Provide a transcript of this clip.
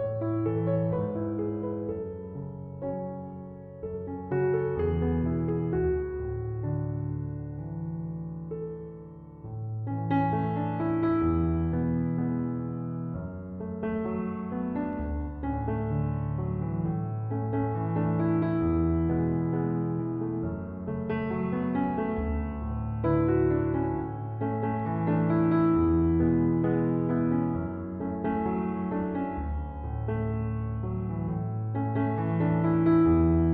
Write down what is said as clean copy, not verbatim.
(no speech)